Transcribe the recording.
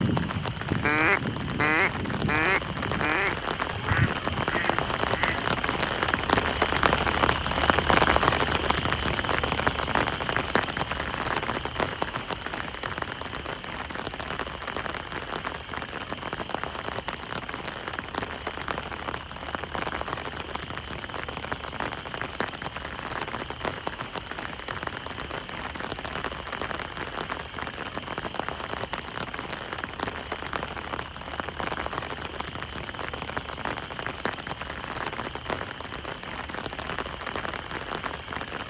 (no speech)